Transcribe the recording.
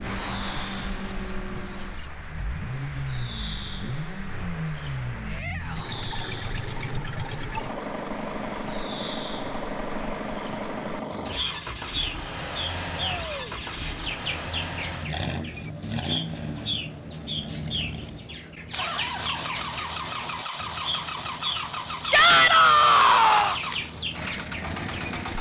(no speech)